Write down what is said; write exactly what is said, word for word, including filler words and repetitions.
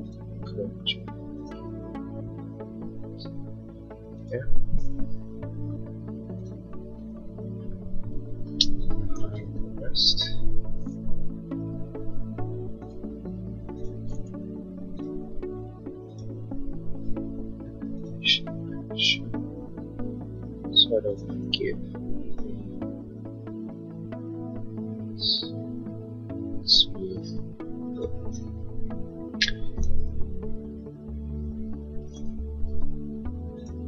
grande. É. Rest. Sort of give smooth look.